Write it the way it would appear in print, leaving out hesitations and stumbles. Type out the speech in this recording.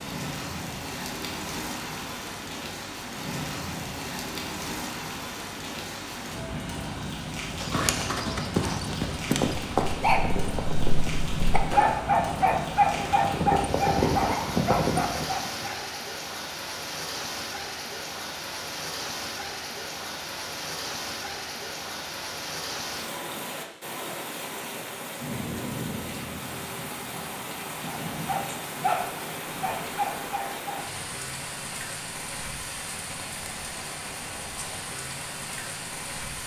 (no speech)